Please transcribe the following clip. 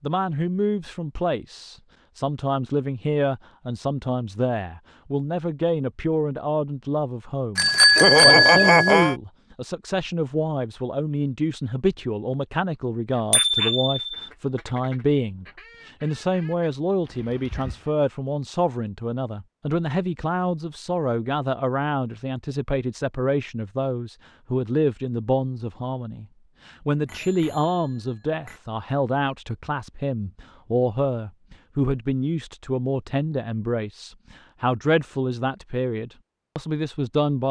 the man who moves from place, sometimes living here and sometimes there, will never gain a pure and ardent love of home. By the same rule, a succession of wives will only induce an habitual or mechanical regard to the wife for the time being, in the same way as loyalty may be transferred from one sovereign to another. And when the heavy clouds of sorrow gather around at the anticipated separation of those who had lived in the bonds of harmony, when the chilly arms of death are held out to clasp him or her who had been used to a more tender embrace, how dreadful is that period! Possibly this was done by